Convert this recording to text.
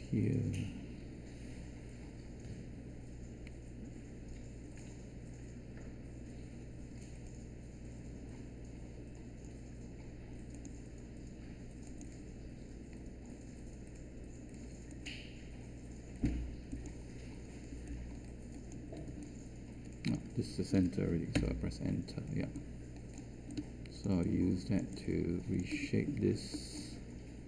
here. This is the center already, so I press enter. Yeah. So I use that to reshape this